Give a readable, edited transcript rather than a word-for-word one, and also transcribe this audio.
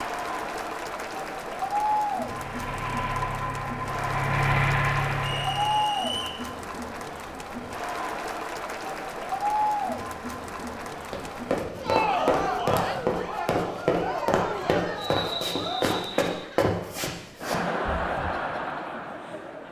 (no speech)